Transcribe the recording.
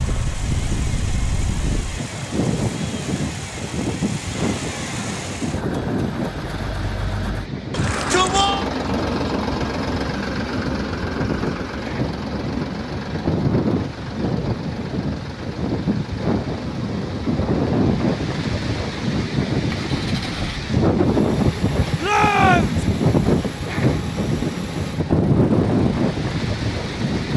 (no speech)